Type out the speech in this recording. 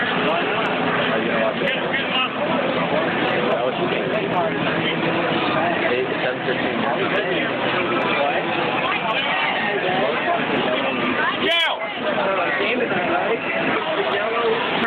(no speech)